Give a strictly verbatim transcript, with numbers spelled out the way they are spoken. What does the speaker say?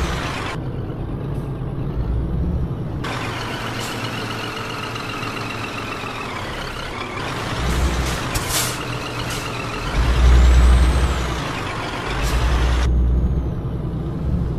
(no speech)